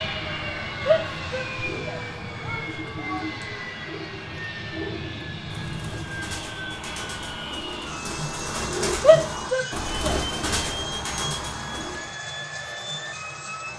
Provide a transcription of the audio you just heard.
(no speech)